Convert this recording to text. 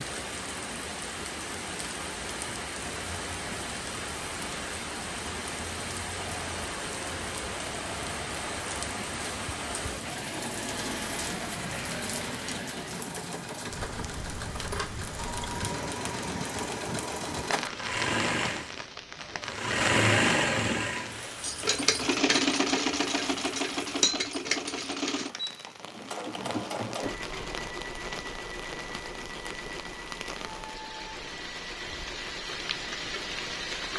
(no speech)